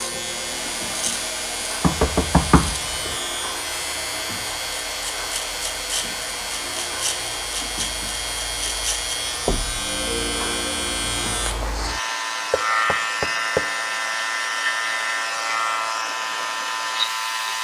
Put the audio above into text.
(no speech)